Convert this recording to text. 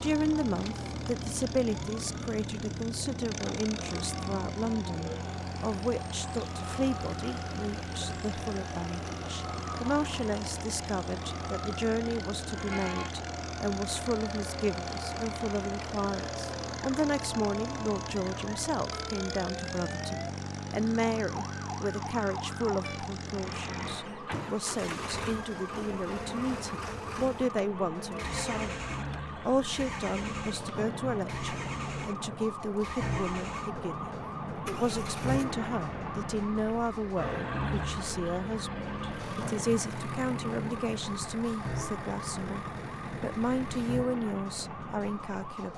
During the month, the disabilities created a considerable interest throughout London, of which Dr. Fleabody reached the full advantage. The Marchioness discovered that the journey was to be made and was full of misgivings and full of inquiries. And the next morning Lord George himself came down to Brotherton, and Mary, with a carriage full of precautions, was sent into the deanery to meet him. What did they want her to say? All she had done was to go to a lecture and to give the wicked woman a guinea. It was explained to her that in no other way could she see her husband. "It is easy to count your obligations to me," said Glastonbury, "but mine to you and yours are incalculable.